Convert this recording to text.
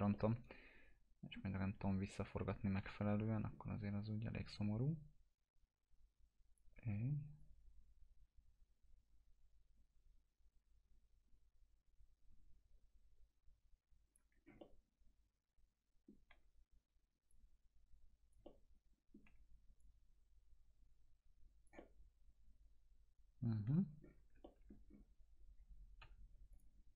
rontom, és majd nem tudom visszaforgatni megfelelően, akkor azért az úgy elég szomorú.